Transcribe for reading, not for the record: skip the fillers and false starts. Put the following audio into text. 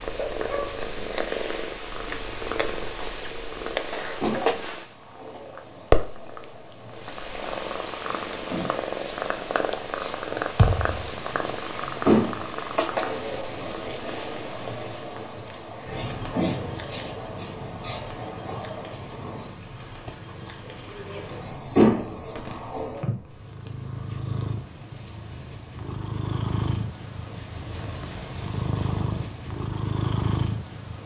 (no speech)